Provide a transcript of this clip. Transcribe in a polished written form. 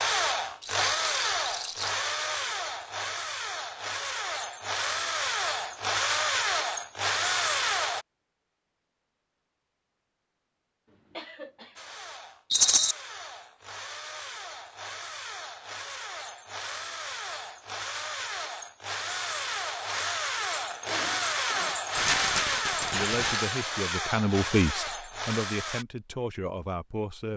Related the history of the cannibal feast and of the attempted torture of our poor servant.